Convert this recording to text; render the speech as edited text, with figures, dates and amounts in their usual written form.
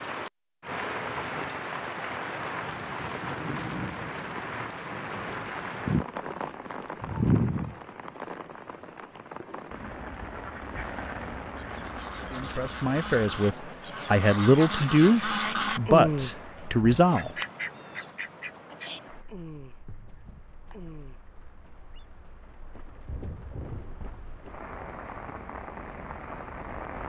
Entrust my affairs with, I had little to do but to resolve.